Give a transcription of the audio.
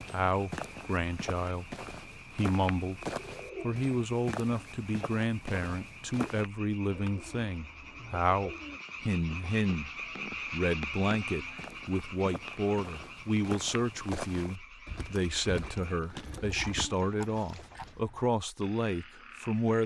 "Our grandchild," he mumbled, for he was old enough to be grandparent to every living thing. "Our hin, red blanket with white border. We will search with you," they said to her as she started off across the lake from where